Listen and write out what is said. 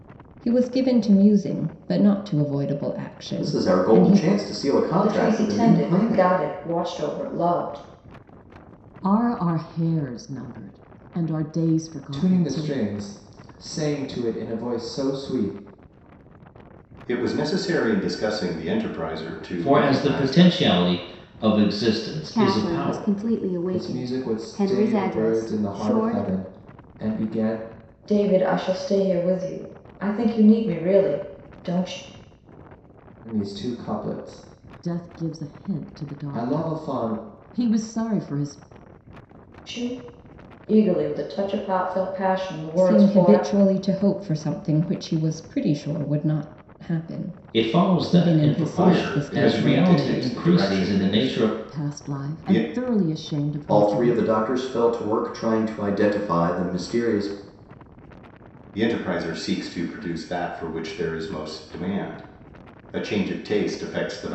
He was given to musing, but not to avoidable action. This is our golden chance to seal a contract with the new planet. Guided, watched over, loved. Are our hairs numbered, and our days forgotten? Tuning the strings, saying to it in a voice so sweet. It was necessary in discussing the Enterpriser to... For as the potentiality of existence Catherine is a power. Was completely awakened. This music would stay the birds in the heart of heaven, and began... David, I shall stay here with you. I think you need me, really, don't you? And these two couplets. Death gives a hint to the dark. I love a fun. He was sorry for his... She, eagerly, with a touch of heartfelt passion, the words seemed habitually to hope for something which he was pretty sure would not happen. It follows that in proportion as reality increases in the nature of past life, and thoroughly ashamed of... All three of the doctors fell to work trying to identify the mysterious... The Enterpriser seeks to produce that for which there is most demand. A change of taste affects the